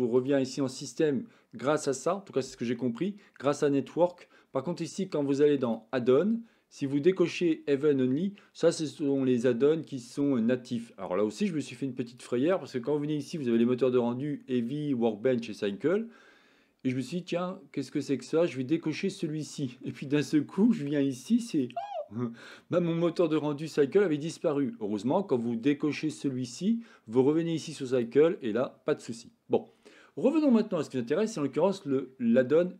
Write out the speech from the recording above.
revient ici en système grâce à ça, en tout cas c'est ce que j'ai compris, grâce à Network. Par contre ici, quand vous allez dans Add-on, si vous décochez Event Only, ça ce sont les add-ons qui sont natifs. Alors là aussi, je me suis fait une petite frayère parce que quand vous venez ici, vous avez les moteurs de rendu Heavy, Workbench et Cycle. Et je me suis dit, tiens, qu'est-ce que c'est que ça? Je vais décocher celui-ci. Et puis d'un seul coup, je viens ici, c'est... mon moteur de rendu Cycle avait disparu. Heureusement, quand vous décochez celui-ci, vous revenez ici sur Cycle et là, pas de souci. Bon, revenons maintenant à ce qui nous intéresse, c'est en l'occurrence l'add-on